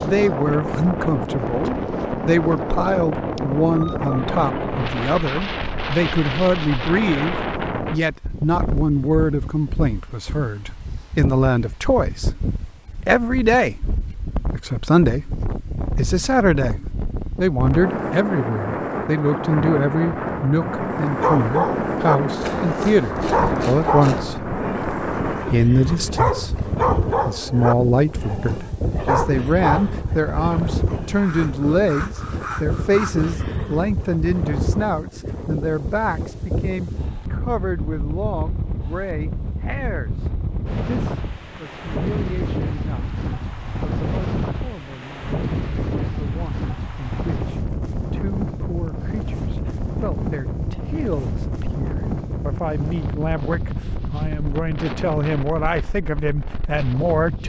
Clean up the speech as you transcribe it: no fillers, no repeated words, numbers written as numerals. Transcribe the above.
They were uncomfortable. They were piled one on top of the other. They could hardly breathe, yet not one word of complaint was heard. In the land of toys, every day, except Sunday, is a Saturday. They wandered everywhere. They looked into every nook and corner, house and theater. All at once, in the distance, a small light flickered. As they ran, their arms turned into legs, their faces lengthened into snouts, and their backs became covered with long gray hairs. This was humiliation enough, but the most horrible moment was the one in which two poor creatures felt their tails appear. If I meet Lamp-Wick, I am going to tell him what I think of him, and more